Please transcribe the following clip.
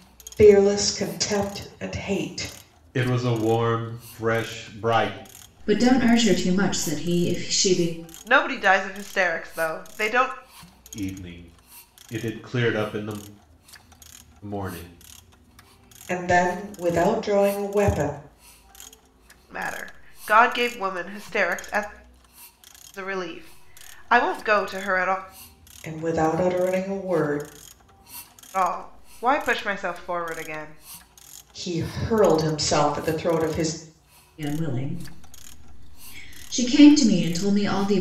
fearless contempt and hate. It was a warm, fresh, bright. But don't urge her too much, said he, if she be... Nobody dies of hysterics, though. They don't... Evening. It had cleared up in the morning. And then, without drawing a weapon... Matter. God gave woman hysterics as the relief. I won't go to her at all. And without uttering a word... All. Why push myself forward again? He hurled himself at the throat of his... unwilling. She came to me and told me all the